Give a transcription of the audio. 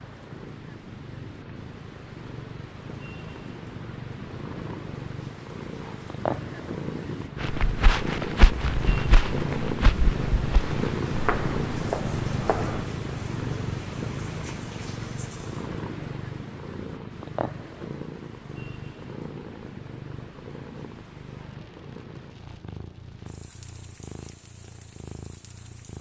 (no speech)